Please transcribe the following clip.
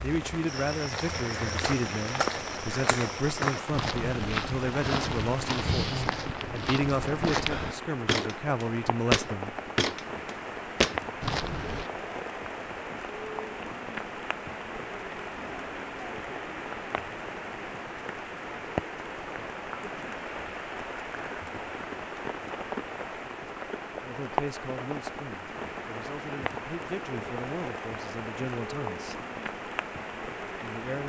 They retreated rather as victors than defeated men, presenting a bristling front to the enemy until their regiments were lost in the forest, and beating off every attempt of skirmishers or cavalry to molest them. Over a place called Mill Spring, it resulted in a complete victory for the Northern forces under General Thomas. In the air